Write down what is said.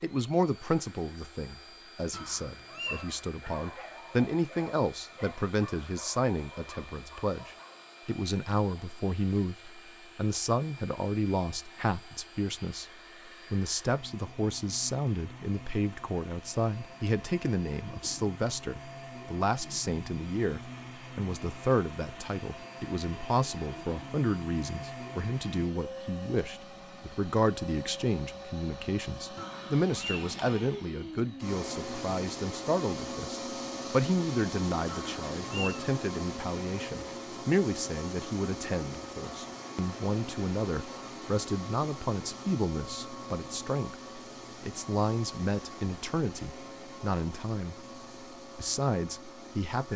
It was more the principle of the thing, as he said, that he stood upon, than anything else that prevented his signing a temperance pledge. It was an hour before he moved, and the sun had already lost half its fierceness, when the steps of the horses sounded in the paved court outside. He had taken the name of Sylvester, the last saint in the year, and was the third of that title. It was impossible for 100 reasons for him to do what he wished with regard to the exchange of communications. The minister was evidently a good deal surprised and startled at this, but he neither denied the charge nor attempted any palliation, merely saying that he would attend, of course. One to another rested not upon its feebleness, but its strength. Its lines met in eternity, not in time. Besides, he happened